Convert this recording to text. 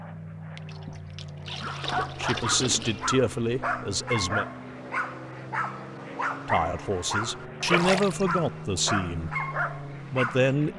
She persisted tearfully as Esme tired horses. She never forgot the scene. But then